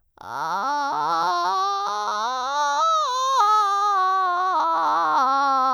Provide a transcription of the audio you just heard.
(no speech)